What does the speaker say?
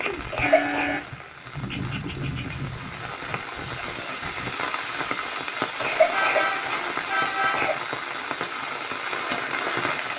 (no speech)